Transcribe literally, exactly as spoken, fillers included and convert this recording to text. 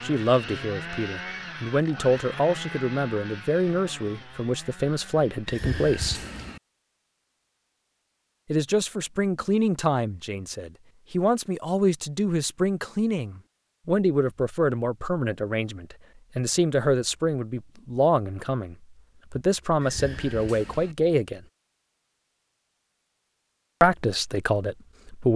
She loved to hear of Peter, and Wendy told her all she could remember in the very nursery from which the famous flight had taken place. "It is just for spring cleaning time," Jane said. "He wants me always to do his spring cleaning." Wendy would have preferred a more permanent arrangement, and it seemed to her that spring would be long in coming. But this promise sent Peter away quite gay again. Practice, they called it, but